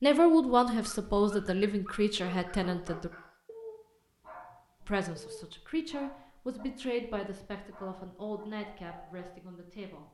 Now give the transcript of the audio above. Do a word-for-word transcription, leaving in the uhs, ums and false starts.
Never would one have supposed that a living creature had tenanted the presence of such a creature was betrayed by the spectacle of an old nightcap resting on the table.